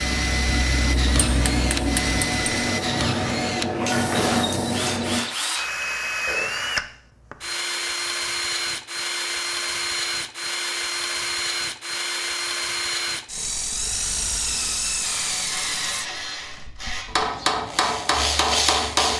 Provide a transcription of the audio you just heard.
(no speech)